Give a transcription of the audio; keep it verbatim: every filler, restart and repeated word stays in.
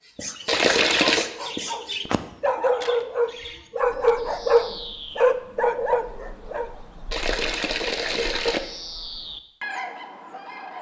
(no speech)